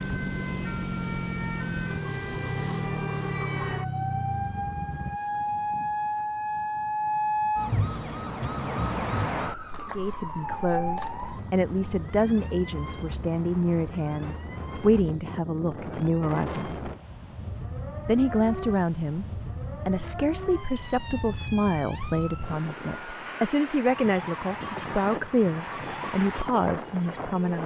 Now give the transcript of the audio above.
The gate had been closed, and at least a dozen agents were standing near at hand, waiting to have a look at the new arrivals. Then he glanced around him, and a scarcely perceptible smile played upon his lips. As soon as he recognized Lecoq, his brow cleared, and he paused in his promenade.